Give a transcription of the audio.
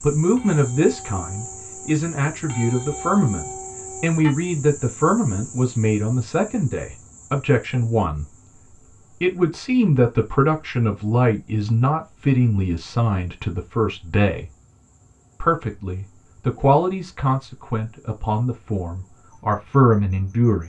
But movement of this kind is an attribute of the firmament, and we read that the firmament was made on the second day. Objection 1. It would seem that the production of light is not fittingly assigned to the first day. Perfectly, the qualities consequent upon the form are firm and enduring.